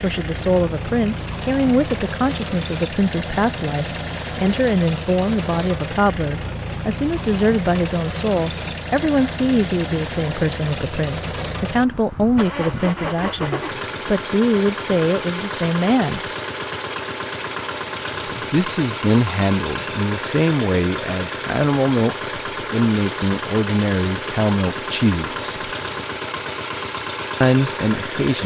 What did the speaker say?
Should the soul of a prince, carrying with it the consciousness of the prince's past life, enter and inform the body of a cobbler, as soon as deserted by his own soul, everyone sees he would be the same person with the prince, accountable only for the prince's actions, but who would say it was the same man? This has been handled in the same way as animal milk in making ordinary cow milk cheeses. Times and occasions